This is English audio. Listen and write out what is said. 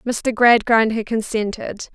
Mr. Gradgrind had consented,